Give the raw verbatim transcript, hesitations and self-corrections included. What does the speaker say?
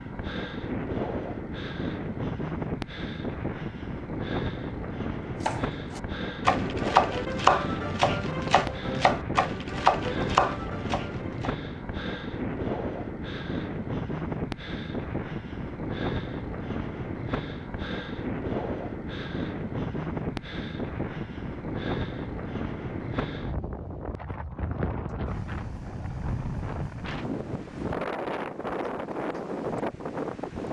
(no speech)